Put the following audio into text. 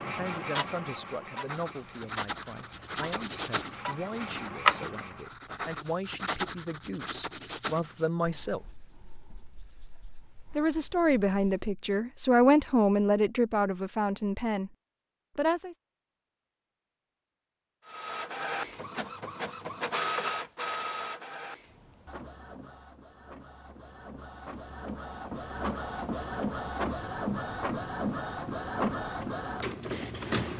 Found it in a thunderstruck at the novelty of my crime. I asked her why she was so angry, and why she pitied the goose, rather than myself. There was a story behind the picture, so I went home and let it drip out of a fountain pen. But as I...